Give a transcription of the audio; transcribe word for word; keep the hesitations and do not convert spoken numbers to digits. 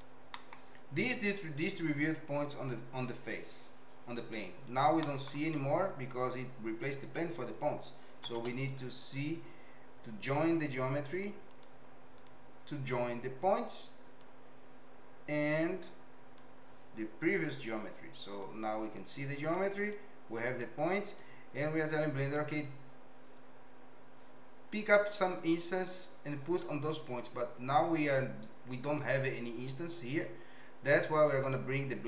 These distributed points on the on the face, on the plane. Now we don't see anymore because it replaced the pen for the points. So we need to see, to join the geometry, to join the points and the previous geometry. So now we can see the geometry, we have the points, and we are telling Blender, okay, pick up some instance and put on those points. But now we are we don't have any instance here. That's why we're going to bring the